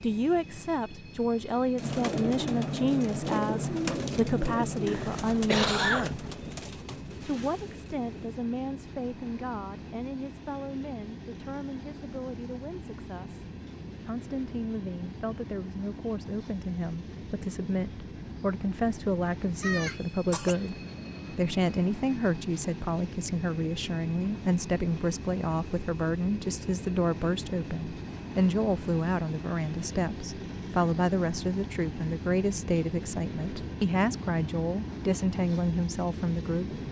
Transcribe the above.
Do you accept George Eliot's definition of genius as the capacity for unlimited work? To what extent does a man's faith in God and in his fellow men determine his ability to win success? Constantine Levine felt that there was no course open to him but to submit, or to confess to a lack of zeal for the public good. "There shan't anything hurt you," said Polly, kissing her reassuringly, and stepping briskly off with her burden just as the door burst open, and Joel flew out on the veranda steps, followed by the rest of the troop in the greatest state of excitement. "He has!" cried Joel, disentangling himself from the group.